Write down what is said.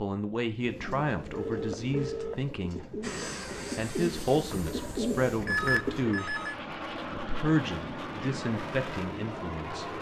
in the way he had triumphed over diseased thinking, and his wholesomeness would spread over her too, a purging, disinfecting influence.